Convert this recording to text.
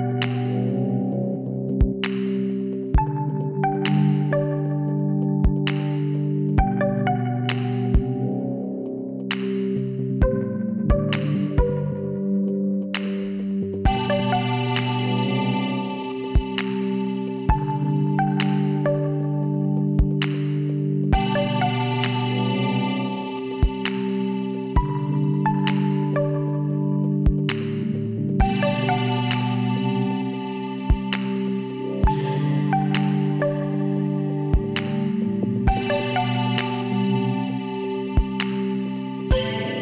(no speech)